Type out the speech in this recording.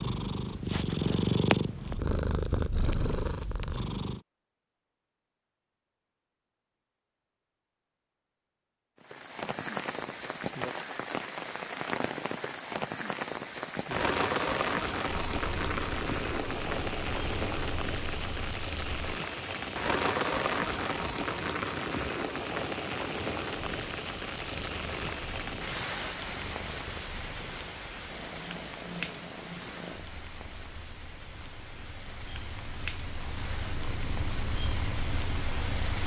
(no speech)